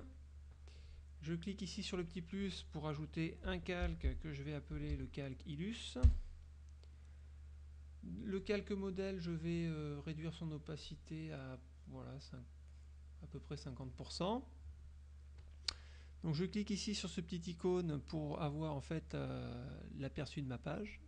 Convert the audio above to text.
Je clique ici sur le petit plus pour ajouter un calque que je vais appeler le calque Illus. Le calque modèle, je vais réduire son opacité à voilà, à peu près 50%. Donc je clique ici sur ce petit icône pour avoir en fait l'aperçu de ma page.